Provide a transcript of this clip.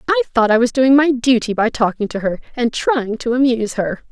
I thought I was doing my duty by talking to her and trying to amuse her.